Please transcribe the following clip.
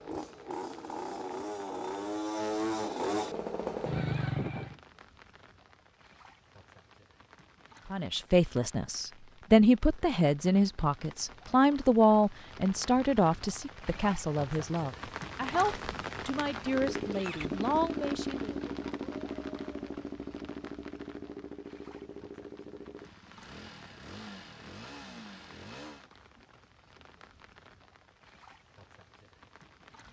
Punish faithlessness. Then he put the heads in his pockets, climbed the wall, and started off to seek the castle of his love. A health to my dearest lady, long may she live.